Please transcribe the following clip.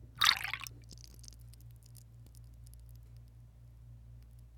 (no speech)